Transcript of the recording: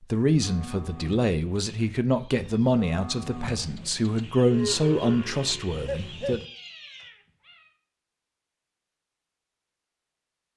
The reason for the delay was that he could not get the money out of the peasants who had grown so untrustworthy that